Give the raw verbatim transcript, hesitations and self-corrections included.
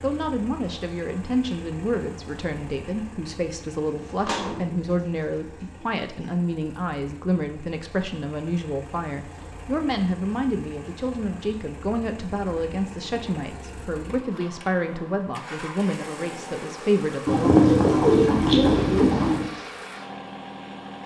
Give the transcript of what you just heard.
Though not admonished of your intentions in words, returned David, whose face was a little flushed, and whose ordinarily quiet and unmeaning eyes glimmered with an expression of unusual fire, your men have reminded me of the children of Jacob going out to battle against the Shechemites, for wickedly aspiring to wedlock with a woman of a race that was favored of the Lord.